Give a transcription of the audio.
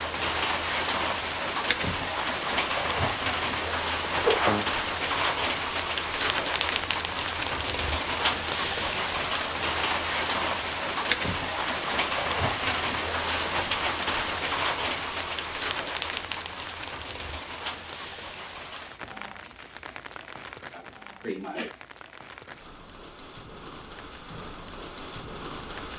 Pretty much.